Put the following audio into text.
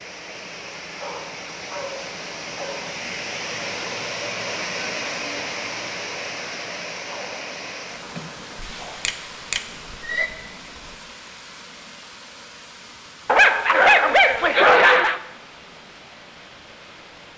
(no speech)